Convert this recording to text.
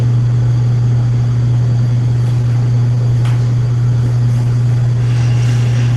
(no speech)